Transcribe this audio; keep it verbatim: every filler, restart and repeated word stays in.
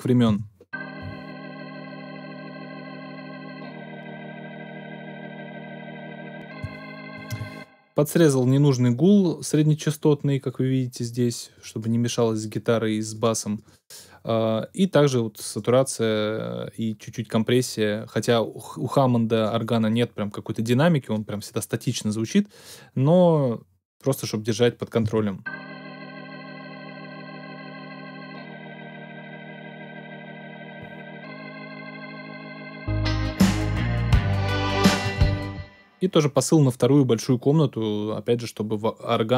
времен. Подсрезал ненужный гул среднечастотный, как вы видите здесь, чтобы не мешалось с гитарой и с басом. И также вот сатурация и чуть-чуть компрессия. Хотя у Хаммонда органа нет прям какой-то динамики, он прям всегда статично звучит, но просто чтобы держать под контролем. И тоже посыл на вторую большую комнату, опять же, чтобы орган